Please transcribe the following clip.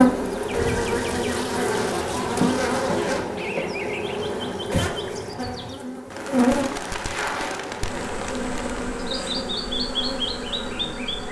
(no speech)